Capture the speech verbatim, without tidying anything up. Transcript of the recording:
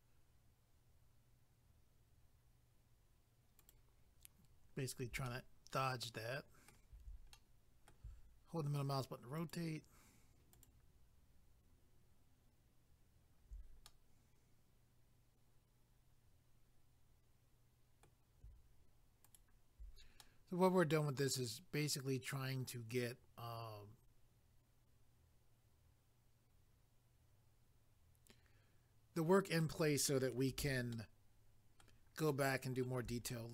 Basically trying to dodge that. Hold the middle mouse button to rotate. So what we're doing with this is basically trying to get um, the work in place so that we can go back and do more detailed